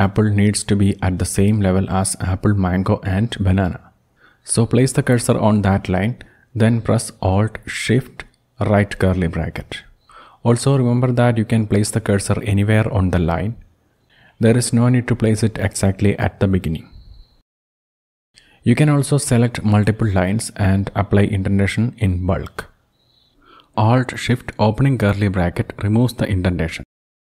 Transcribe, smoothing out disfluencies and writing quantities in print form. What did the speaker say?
apple needs to be at the same level as apple, mango and banana. So place the cursor on that line, then press Alt Shift right curly bracket. Also remember that you can place the cursor anywhere on the line. There is no need to place it exactly at the beginning. You can also select multiple lines and apply indentation in bulk. Alt Shift opening curly bracket removes the indentation.